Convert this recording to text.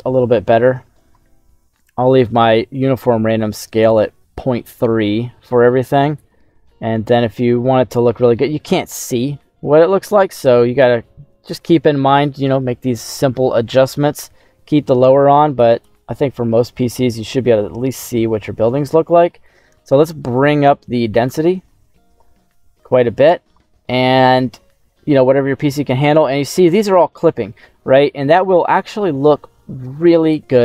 a little bit better. I'll leave my uniform random scale at 0.3 for everything. And then if you want it to look really good, you can't see what it looks like, so you gotta just keep in mind, you know, make these simple adjustments. Keep the lower on, but I think for most PCs you should be able to at least see what your buildings look like. So let's bring up the density quite a bit, and you know, whatever your PC can handle. And you see these are all clipping, right? And that will actually look really good.